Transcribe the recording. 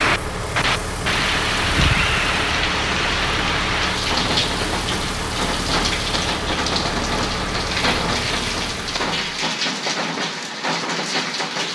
(no speech)